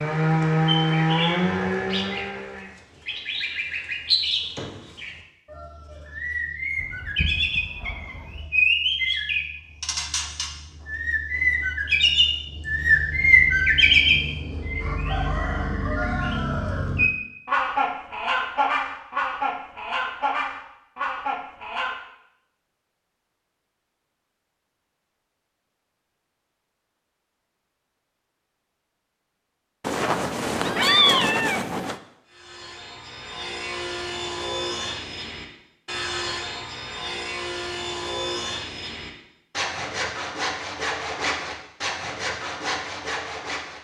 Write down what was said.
(no speech)